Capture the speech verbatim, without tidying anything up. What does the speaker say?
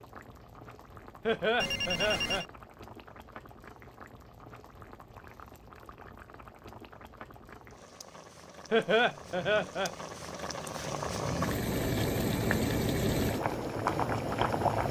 (no speech)